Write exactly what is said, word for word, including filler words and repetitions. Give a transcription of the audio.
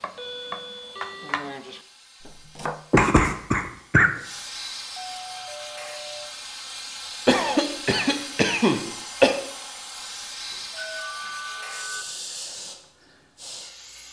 And just